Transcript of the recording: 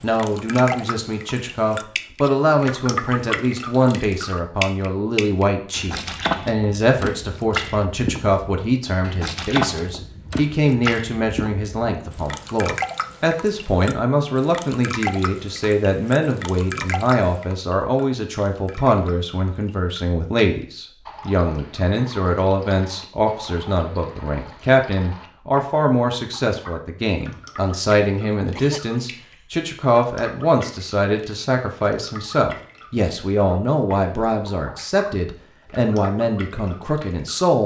No, do not resist me, Chichikov, but allow me to imprint at least one baser upon your lily-white cheek." And in his efforts to force upon Chichikov what he termed his basers, he came near to measuring his length upon the floor. At this point I must reluctantly deviate to say that men of weight and high office are always a trifle ponderous when conversing with ladies. Young lieutenants, or at all events officers not above the rank of captain, are far more successful at the game. On sighting him in the distance, Chichikov at once decided to sacrifice himself. Yes, we all know why bribes are accepted, and why men become crooked in soul.